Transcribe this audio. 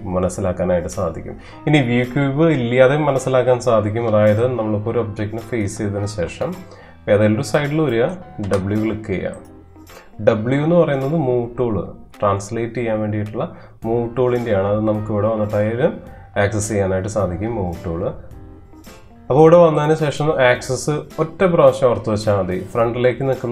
മനസ്സിലാക്കാനായിട്ട് സാധിക്കും. ഇനി വ്യൂ ക്യൂബ് ഇല്ലാതെ മനസ്സിലാക്കാൻ സാധിക്കും. അതായത് നമ്മളിപ്പോൾ ഒരു ഒബ്ജക്റ്റിനെ ഫേസ് ചെയ്തതിന് ശേഷം ഏതായാലും ഒരു സൈഡിൽ വരിക, W ക്ലിക്ക് ചെയ്യുക. W എന്ന് പറയുന്നത് മൂവ് ടൂൾ, ട്രാൻസ്ലേറ്റ് ചെയ്യാൻ വേണ്ടിയിട്ടുള്ള മൂവ് ടൂളിൻ്റെയാണ്. അത് നമുക്ക് ഇവിടെ വന്നിട്ടായാലും ആക്സസ് ചെയ്യാനായിട്ട് സാധിക്കും മൂവ് ടൂള്. അപ്പോൾ ഇവിടെ വന്നതിന് ശേഷം ആക്സസ് ഒറ്റ പ്രാവശ്യം ഓർത്ത് വെച്ചാൽ മതി. ഫ്രണ്ടിലേക്ക് നിൽക്കുന്ന